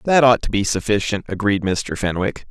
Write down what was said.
"That ought to be sufficient," agreed Mr. Fenwick.